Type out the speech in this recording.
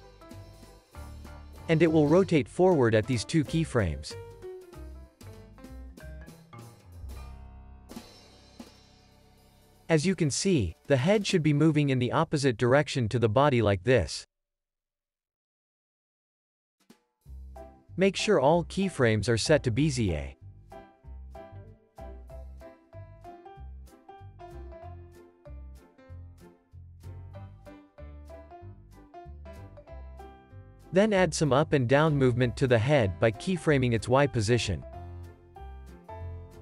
And it will rotate forward at these 2 keyframes. As you can see, the head should be moving in the opposite direction to the body like this. Make sure all keyframes are set to Bezier. Then add some up and down movement to the head by keyframing its Y position.